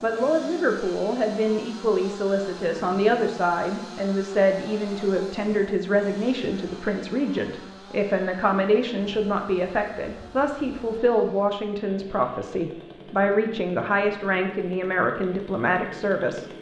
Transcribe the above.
But Lord Liverpool had been equally solicitous on the other side, and was said even to have tendered his resignation to the Prince Regent, if an accommodation should not be effected. Thus he fulfilled Washington's prophecy by reaching the highest rank in the American diplomatic service.